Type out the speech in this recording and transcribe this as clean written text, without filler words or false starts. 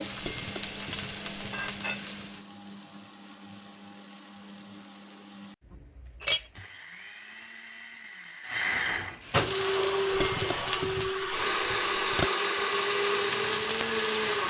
(no speech)